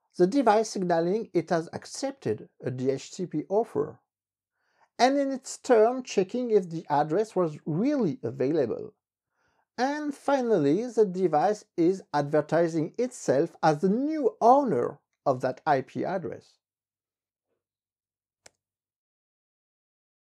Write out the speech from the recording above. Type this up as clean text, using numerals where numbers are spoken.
the device signaling it has accepted a DHCP offer, and in its turn checking if the address was really available. And finally, the device is advertising itself as the new owner of that IP address.